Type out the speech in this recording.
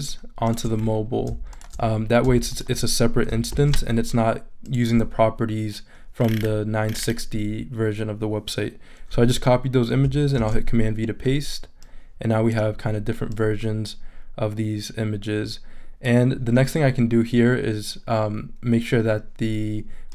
onto the mobile. That way it's a separate instance and it's not using the properties from the 960 version of the website. So I just copied those images and I'll hit Command V to paste. And now we have kind of different versions of these images. And the next thing I can do here is make sure that the